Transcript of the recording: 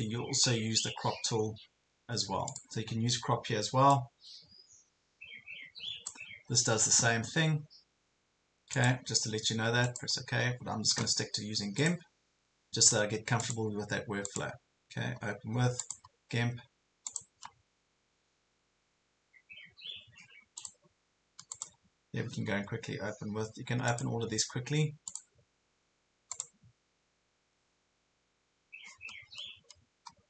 you also use the crop tool as well. So you can use crop here as well. This does the same thing. Okay, just to let you know that, press OK, but I'm just going to stick to using GIMP, just so I get comfortable with that workflow. Okay, open with GIMP. Yeah, we can go and quickly open with, you can open all of these quickly.